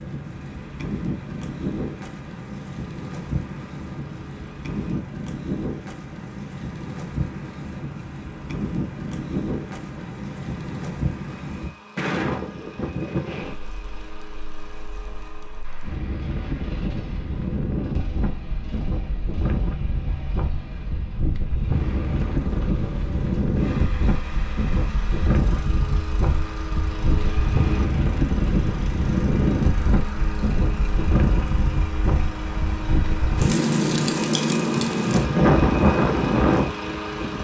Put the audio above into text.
(no speech)